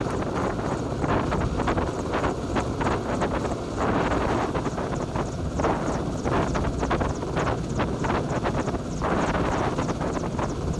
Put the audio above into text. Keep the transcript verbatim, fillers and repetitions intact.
(no speech)